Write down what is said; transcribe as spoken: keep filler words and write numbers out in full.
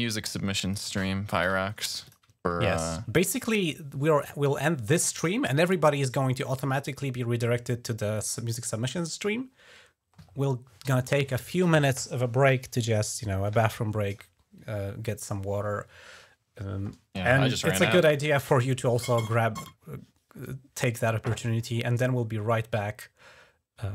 music submission stream, Pyrax. For, yes. Uh... Basically, we'll we'll end this stream, and everybody is going to automatically be redirected to the music submissions stream. We're gonna take a few minutes of a break to just, you know, a bathroom break, uh, get some water. Um, yeah, and it's a out. good idea for you to also grab, uh, take that opportunity, and then we'll be right back